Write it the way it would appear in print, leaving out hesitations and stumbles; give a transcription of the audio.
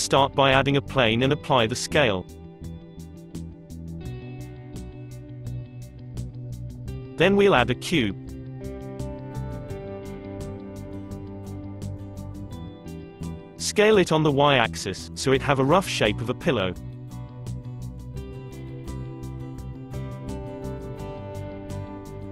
Start by adding a plane and apply the scale. Then we'll add a cube. Scale it on the y-axis, so it have a rough shape of a pillow.